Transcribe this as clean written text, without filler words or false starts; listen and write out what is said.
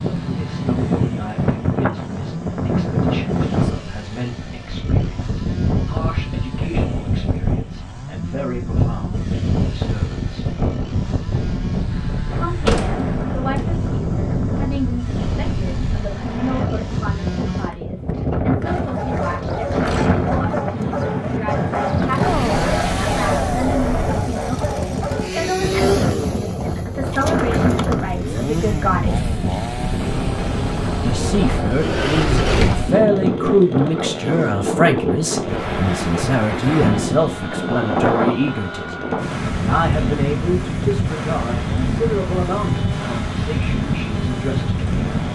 This Stumble Diving Business Expedition vessel has many experiences, harsh educational experience, and very profound mental disturbance. Comprehend the wife of Caesar, having been suspected of the criminal correspondence of Claudius, and so closely watched that she was able of Caesar to drive such capital at the celebration of the rites of the good goddess. The seafood is a fairly crude mixture of frankness, insincerity, and self-explanatory egotism, and I have been able to disregard a considerable amount of the conversation she has addressed to me.